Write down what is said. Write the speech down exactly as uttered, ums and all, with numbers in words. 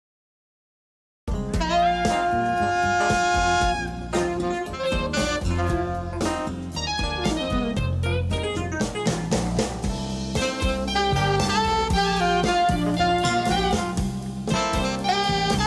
(no speech)